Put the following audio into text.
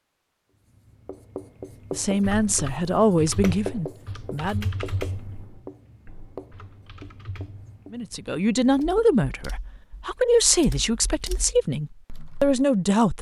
The same answer had always been given. Madness. Minutes ago, you did not know the murderer. How can you say that you expect him this evening? There is no doubt